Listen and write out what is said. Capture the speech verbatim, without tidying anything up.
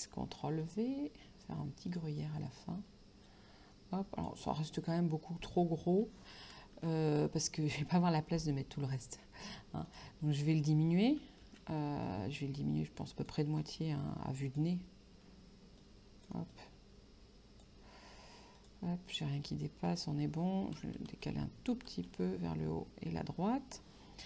contrôle V, faire un petit gruyère à la fin. Hop, alors ça reste quand même beaucoup trop gros euh, parce que je vais pas avoir la place de mettre tout le reste. Hein. Donc je vais le diminuer. Euh, je vais le diminuer, je pense à peu près de moitié hein, à vue de nez. Hop. Hop, j'ai rien qui dépasse, on est bon. Je vais le décaler un tout petit peu vers le haut et la droite.